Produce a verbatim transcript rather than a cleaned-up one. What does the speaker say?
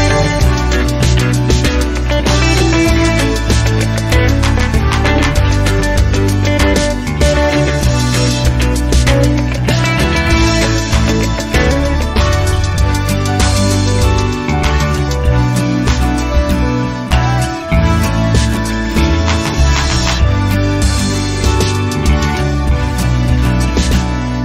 (no speech)